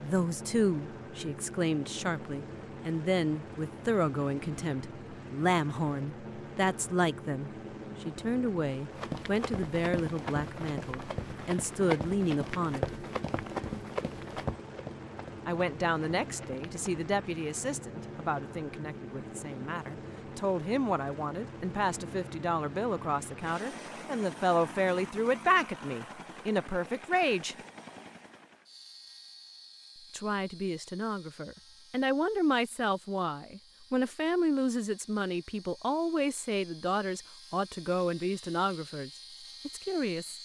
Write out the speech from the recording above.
"Those two," she exclaimed sharply, and then, with thoroughgoing contempt, "Lamhorn. That's like them." She turned away, went to the bare little black mantle, and stood leaning upon it. I went down the next day to see the deputy assistant about a thing connected with the same matter, told him what I wanted, and passed a $50 bill across the counter, and the fellow fairly threw it back at me, in a perfect rage. Try to be a stenographer, and I wonder myself why. When a family loses its money, people always say the daughters ought to go and be stenographers. It's curious.